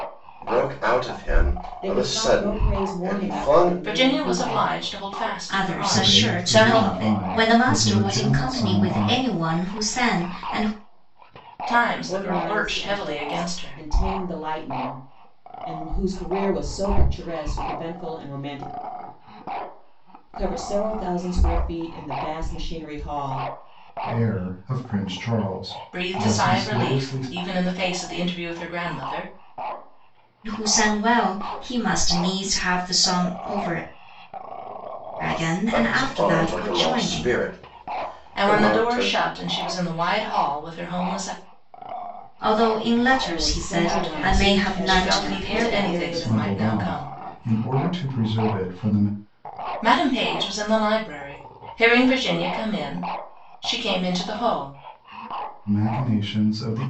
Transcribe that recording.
broke out of him of a sudden, and he flung... Virginia was obliged to hold fast. Others assured nothing of it. When the master was in company with anyone who sang, and times the girl lurched heavily against her. And tamed the lightning, and whose career was so picturesque, eventful, and romantic. Covered several thousand square feet in the vast machinery hall. Heir of Prince Charles. Breathed a sigh of relief, even in the face of the interview with her grandmother. Who sang well, he must needs have the song over again, and after that would join in. And when the door shut and she was in the wide hall with her homeless... Although in letters he said, I may have none to compare to anything that might now come. In order to preserve it from the... Madame Page was in the library. Hearing Virginia come in, she came into the hall. Machinations of the